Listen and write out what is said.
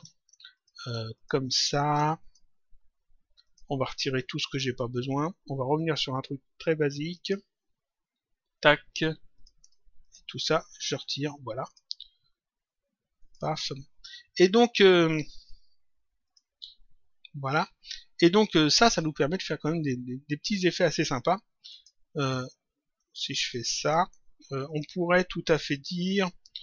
comme ça. On va retirer tout ce que j'ai pas besoin. On va revenir sur un truc très basique. Tac. Tout ça, je retire, voilà. Paf. Et donc, voilà. Et donc, ça nous permet de faire quand même des petits effets assez sympas. Si je fais ça, on pourrait tout à fait dire